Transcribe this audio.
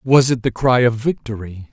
Was it the cry of victory?